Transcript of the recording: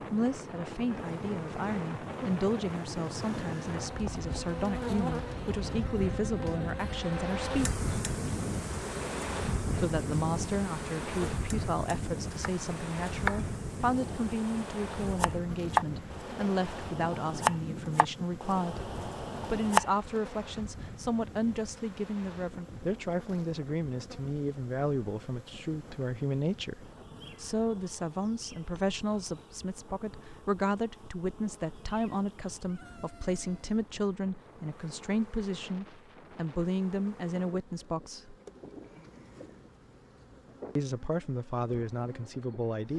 Mliss had a faint idea of irony, indulging herself sometimes in a species of sardonic humor, which was equally visible in her actions and her speech. So that the master, after a few futile efforts to say something natural, found it convenient to recall another engagement, and left without asking the information required. But in his after-reflections, somewhat unjustly giving the Reverend... Their trifling disagreement is to me even valuable from its truth to our human nature. So the savants and professionals of Smith's Pocket were gathered to witness that time-honored custom of placing timid children in a constrained position and bullying them as in a witness box. Jesus apart from the Father is not a conceivable idea.